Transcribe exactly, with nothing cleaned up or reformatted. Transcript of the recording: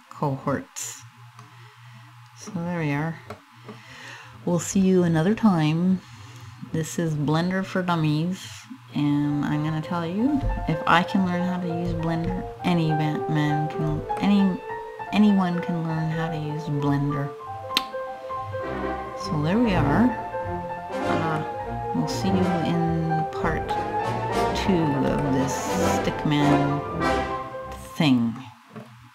cohorts. So there we are. We'll see you another time. This is Blender for Dummies, and I'm gonna tell you, if I can learn how to use Blender, any man can, any anyone can learn how to use Blender. So there we are. Uh, we'll see you in part two of this Stickman thing.